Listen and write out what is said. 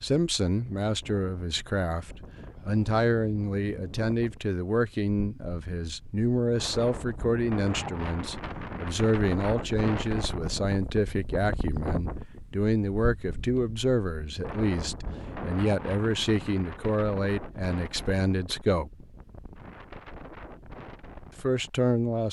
Simpson, master of his craft, untiringly attentive to the working of his numerous self-recording instruments, observing all changes with scientific acumen, doing the work of 2 observers at least, and yet ever seeking to correlate and expand its scope. First turn last